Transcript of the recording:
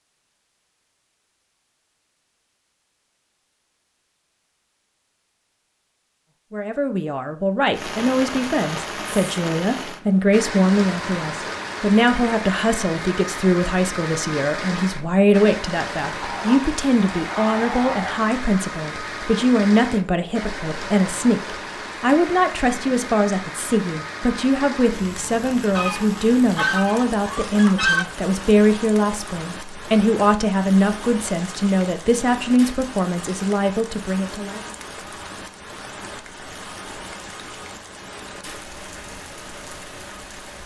Wherever we are, we'll write and always be friends, said Julia, and Grace warmly acquiesced. But now he'll have to hustle if he gets through with high school this year, and he's wide awake to that fact. You pretend to be honorable and high-principled, but you are nothing but a hypocrite and a sneak. I would not trust you as far as I could see you, but you have with you 7 girls who do know all about the enmity that was buried here last spring, and who ought to have enough good sense to know that this afternoon's performance is liable to bring it to light.